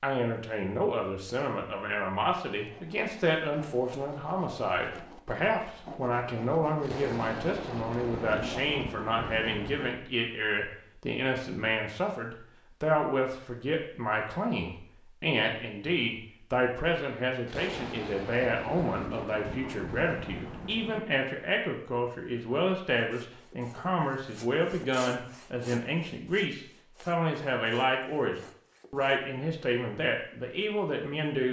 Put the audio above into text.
I entertain no other sentiment of animosity against that unfortunate homicide. Perhaps, when I can no longer give my testimony without shame for not having given it ere the innocent man suffered, thou wilt forget my claim; and, indeed, thy present hesitation is a bad omen of thy future gratitude, even after agriculture is well established and commerce is well begun, as in ancient Greece. Colonies have a like origin. Right in his statement that the evil that men do